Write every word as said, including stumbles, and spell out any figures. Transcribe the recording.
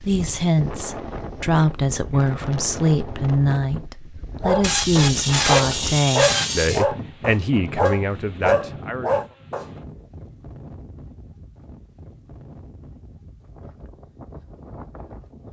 These hints, dropped as it were from sleep and night, let us use in broad day. Nay, and he coming out of that Irish...